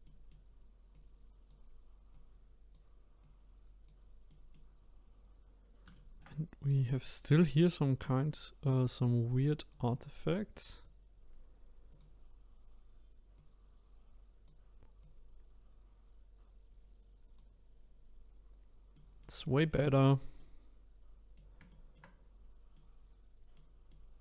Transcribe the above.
And we have still here some weird artifacts. It's way better.